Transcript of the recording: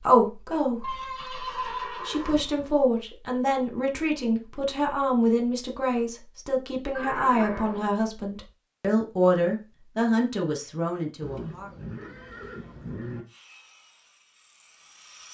Oh, go!" She pushed him forward, and then, retreating, put her arm within Mr. Grey's, still keeping her eye upon her husband. In order, the hunter was thrown into a horror.